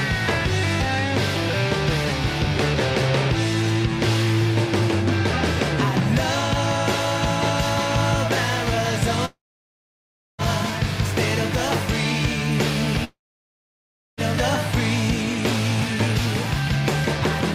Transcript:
(no speech)